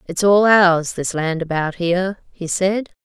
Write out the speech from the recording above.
"It's all ours, this land about here," he said.